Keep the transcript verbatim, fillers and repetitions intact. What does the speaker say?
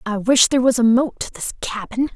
I wish there was a moat to this cabin.